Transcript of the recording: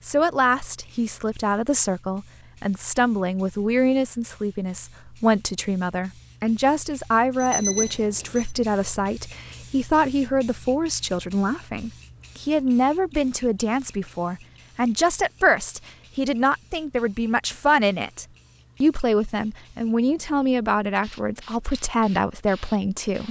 So at last he slipped out of the circle, and stumbling with weariness and sleepiness went to Tree Mother. And just as Ivra and the witches drifted out of sight, he thought he heard the Forest Children laughing. He had never been to a dance before, and just at first he did not think there would be much fun in it. You play with them, and when you tell me about it afterwards I'll pretend I was there playing too.